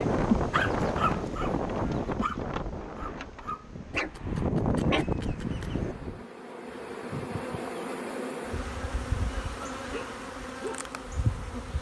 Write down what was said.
(no speech)